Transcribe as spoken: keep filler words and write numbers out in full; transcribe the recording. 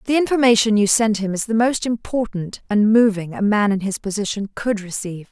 The information you sent him is the most important and moving a man in his position could receive.